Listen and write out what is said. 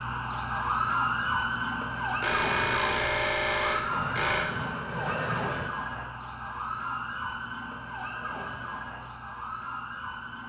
(no speech)